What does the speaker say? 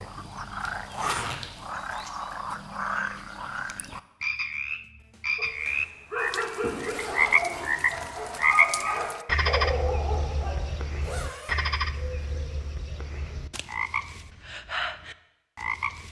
(no speech)